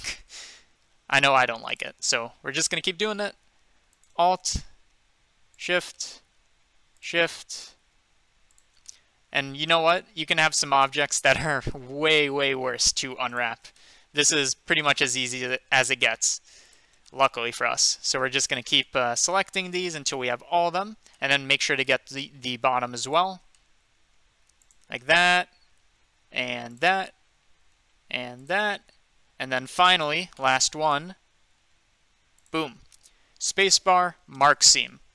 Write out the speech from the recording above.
I know I don't like it. So we're just going to keep doing it. Alt, Shift, Shift. And you know what? You can have some objects that are way, way worse to unwrap. This is pretty much as easy as it gets, luckily for us. So we're just going to keep selecting these until we have all of them, and then make sure to get the bottom as well. Like that, and that, and that. And then finally, last one, boom. Spacebar, mark seam.